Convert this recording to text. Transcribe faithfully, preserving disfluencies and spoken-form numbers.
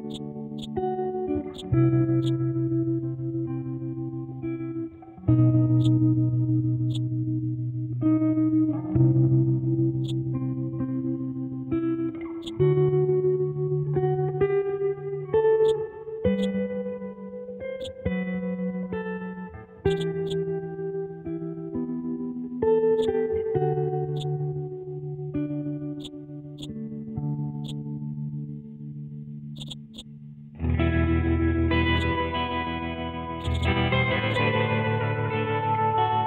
(no speech)